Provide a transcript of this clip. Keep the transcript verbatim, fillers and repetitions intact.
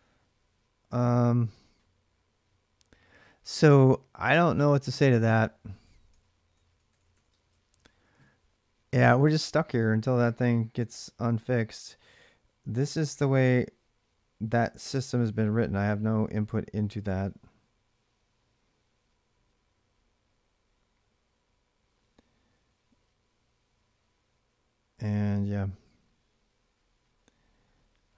Um, so I don't know what to say to that. Yeah, we're just stuck here until that thing gets unfixed. This is the way that system has been written. I have no input into that. And yeah,